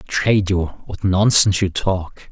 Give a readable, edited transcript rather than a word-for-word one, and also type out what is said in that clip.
trade you what nonsense you talk.